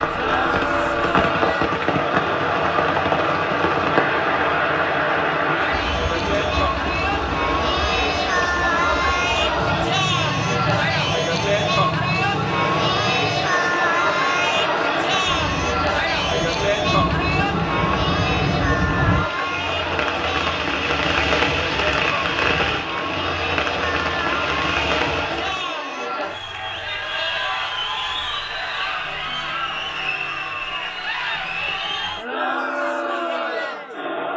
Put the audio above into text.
(no speech)